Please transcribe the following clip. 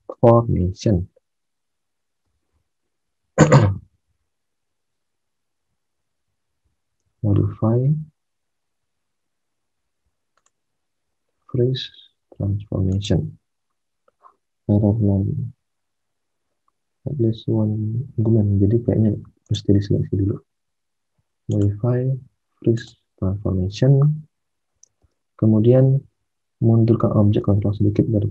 formation. Modify phrase transformation. Error lagi. At least one argument. Jadi kayaknya mesti diseleksi dulu. Modify phrase transformation. Kemudian mundurkan objek kontrol sedikit dari